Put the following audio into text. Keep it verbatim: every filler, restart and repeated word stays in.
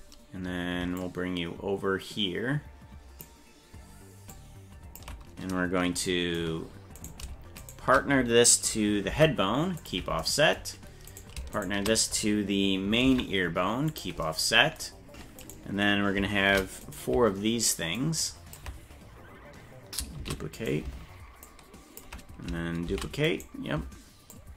And then we'll bring you over here. And we're going to partner this to the head bone, keep offset. Partner this to the main ear bone, keep offset. And then we're going to have four of these things. Duplicate. And then duplicate, yep.